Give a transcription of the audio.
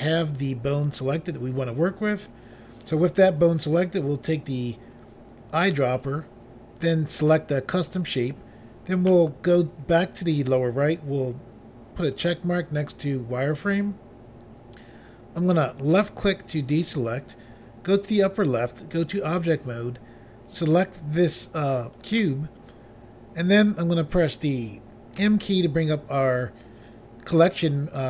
have the bone selected that we want to work with. So with that bone selected, we'll take the eyedropper, then select a custom shape. Then we'll go back to the lower right. We'll put a check mark next to wireframe. I'm going to left click to deselect, go to the upper left, go to object mode, select this cube, and then I'm going to press the M key to bring up our collection